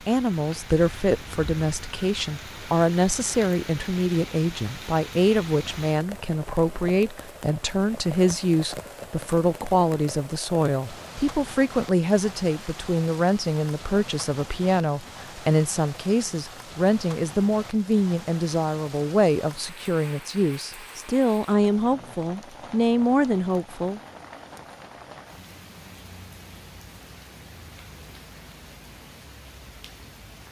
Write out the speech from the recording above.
Animals that are fit for domestication are a necessary intermediate agent by aid of which man can appropriate and turn to his use the fertile qualities of the soil. People frequently hesitate between the renting and the purchase of a piano, and in some cases, renting is the more convenient and desirable way of securing its use. Still, I am hopeful, nay, more than hopeful.